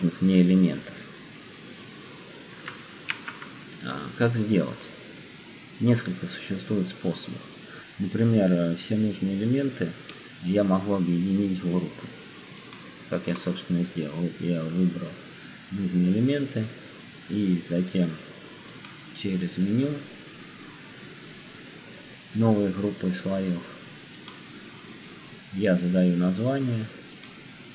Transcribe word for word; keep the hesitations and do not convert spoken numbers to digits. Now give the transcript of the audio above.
вне элементов. А, как сделать? Несколько существует способов. Например, все нужные элементы я могу объединить в группу. Как я, собственно, и сделал. Вот я выбрал нужные элементы и затем через меню новые группы слоев я задаю название.